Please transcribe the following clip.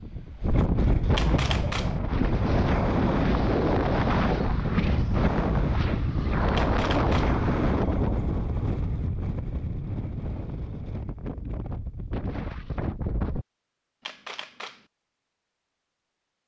(no speech)